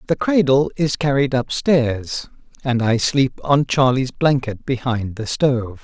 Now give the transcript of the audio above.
The cradle is carried upstairs, and I sleep on Charlie's blanket behind the stove.